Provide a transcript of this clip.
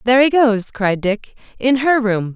"There he goes," cried Dick. "In her room.